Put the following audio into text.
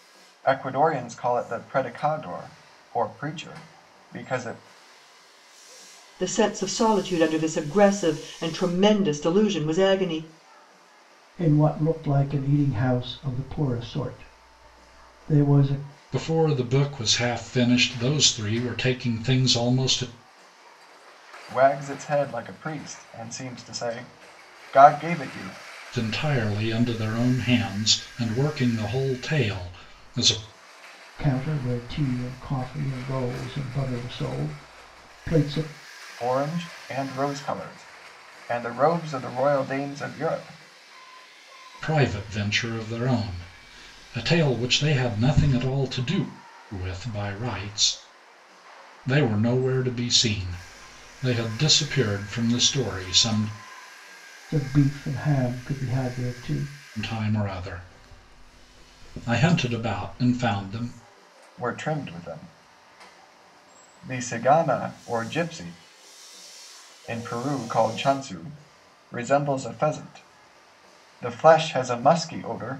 Ecuadorians call it the predicador, or preacher, because it... The sense of solitude under this aggressive and tremendous delusion was agony. In what looked like an eating house of the poorest sort. There was a... Before the book was half finished, those three were taking things almost... Wags its head like a priest and seems to say, God gave it you. Entirely under their own hands and working the whole tale as a counter where tea and coffee and rolls and butter were sold, plates of orange and rose colors, and the robes of the royal dames of Europe. Private venture of their own, a tale which they had nothing at all to do with by rights. They were nowhere to be seen. They had disappeared from the story some... The beef and ham could be had there too. Time or other. I hunted about and found them. Were trimmed with them. The cigana, or gypsy, in Peru called chansu, resembles a pheasant. The flesh has a musky odor,